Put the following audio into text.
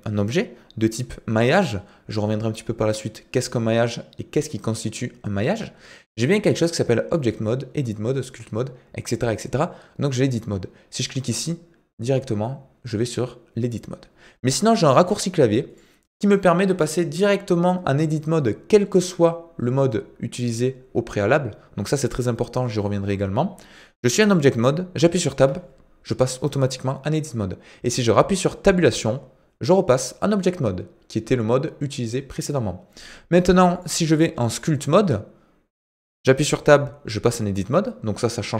un objet de type maillage. Je reviendrai un petit peu par la suite. Qu'est-ce qu'un maillage et qu'est-ce qui constitue un maillage? J'ai bien quelque chose qui s'appelle Object Mode, Edit Mode, Sculpt Mode, etc. etc. Donc j'ai l'Edit Mode. Si je clique ici, directement, je vais sur l'Edit Mode. Mais sinon, j'ai un raccourci clavier qui me permet de passer directement en Edit Mode, quel que soit le mode utilisé au préalable. Donc ça, c'est très important, j'y reviendrai également. Je suis en Object Mode, j'appuie sur Tab, je passe automatiquement en Edit Mode. Et si je rappuie sur Tabulation, je repasse en Object Mode, qui était le mode utilisé précédemment. Maintenant, si je vais en Sculpt Mode, j'appuie sur Tab, je passe en Edit Mode. Donc ça change